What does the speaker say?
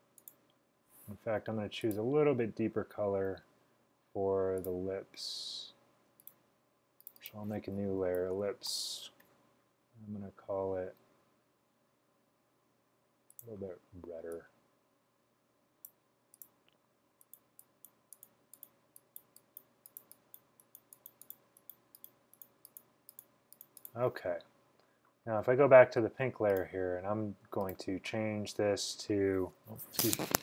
In fact, I'm going to choose a little bit deeper color for the lips. So I'll make a new layer, lips. I'm going to call it a little bit redder. Okay. Now if I go back to the pink layer here, and I'm going to change this to, oh, excuse me,